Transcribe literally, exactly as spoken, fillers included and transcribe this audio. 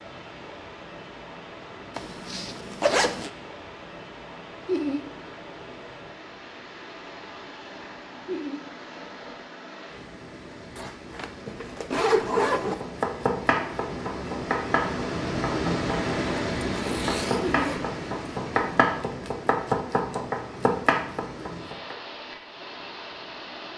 (no speech)